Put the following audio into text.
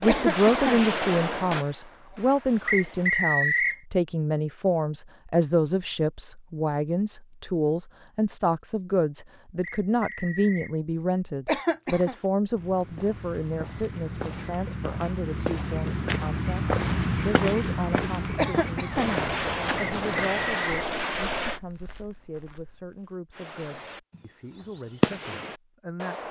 With the growth of industry and commerce, wealth increased in towns, taking many forms, as those of ships, wagons, tools, and stocks of goods that could not conveniently be rented. But as forms of wealth differ in their fitness for transfer under the two forms of contract, there goes on a competition between them, as a result of which each becomes associated with certain groups of goods. You see, it's already settled, and that